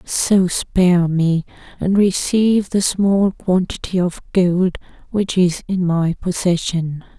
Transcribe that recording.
So spare me, and receive the small quantity of gold which is in my possession.